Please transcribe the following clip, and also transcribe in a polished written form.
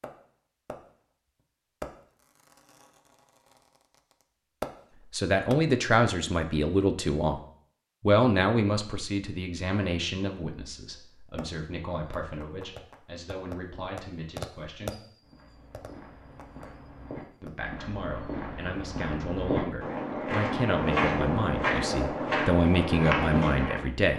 so that only the trousers might be a little too long. Well, now we must proceed to the examination of witnesses, observed Nikolai Parfenovich, as though in reply to Mitya's question. But back tomorrow, and I'm a scoundrel no longer. I cannot make up my mind, you see, though I'm making up my mind every day.